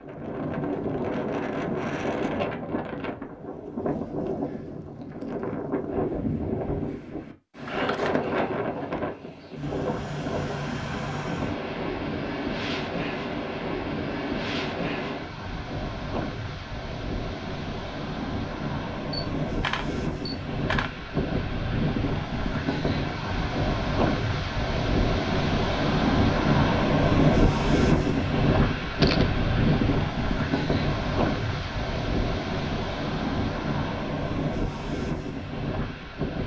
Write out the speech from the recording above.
(no speech)